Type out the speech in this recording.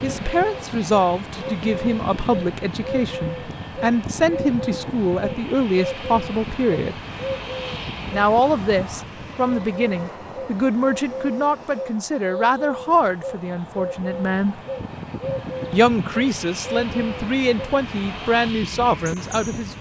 His parents resolved to give him a public education, and send him to school at the earliest possible period. Now all of this, from the beginning, the good merchant could not but consider rather hard for the unfortunate man. Young Croesus lent him 23 brand new sovereigns out of his